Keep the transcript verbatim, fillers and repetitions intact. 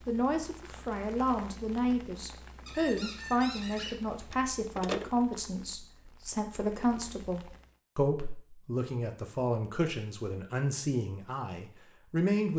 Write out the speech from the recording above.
The noise of the fray alarmed the neighbours, who, finding they could not pacify the combatants, sent for the constable. Cope, looking at the fallen cushions with an unseeing eye, remained